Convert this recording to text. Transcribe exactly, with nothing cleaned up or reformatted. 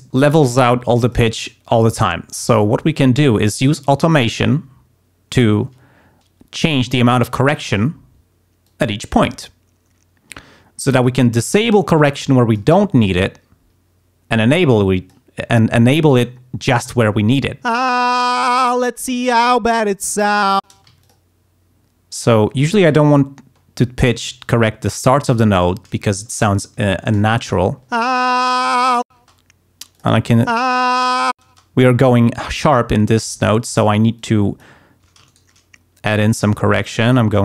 levels out all the pitch all the time. So what we can do is use automation to change the amount of correction at each point, so that we can disable correction where we don't need it and enable we and enable it just where we need it. Ah, let's see how bad it sounds. So usually I don't want to pitch correct the starts of the note because it sounds uh, unnatural. Ah. And I can. Ah. We are going sharp in this note, so I need to add in some correction. I'm going